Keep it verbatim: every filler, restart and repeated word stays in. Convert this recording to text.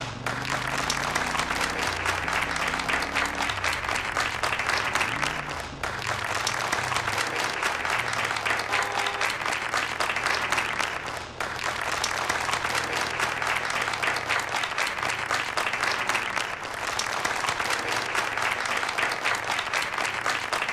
(no speech)